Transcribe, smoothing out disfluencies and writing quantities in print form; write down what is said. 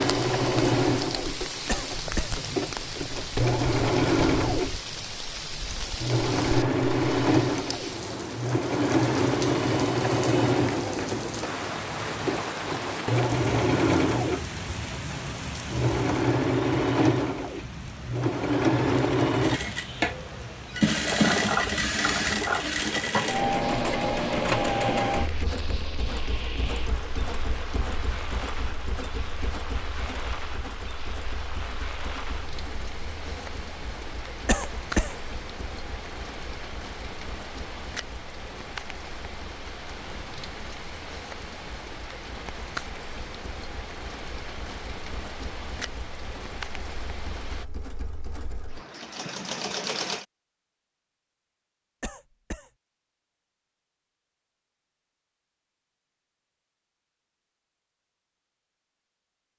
(no speech)